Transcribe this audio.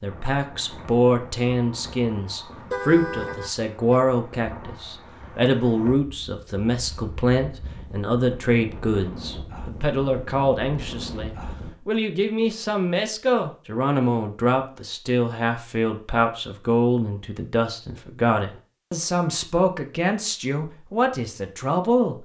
Their packs bore tanned skins, fruit of the saguaro cactus, edible roots of the mescal plant, and other trade goods. The peddler called anxiously, "Will you give me some mescal?" Geronimo dropped the still half-filled pouch of gold into the dust and forgot it. "Some spoke against you. What is the trouble?"